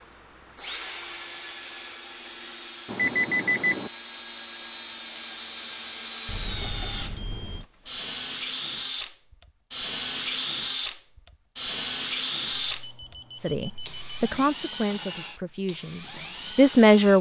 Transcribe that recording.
The consequence of profusion. This measure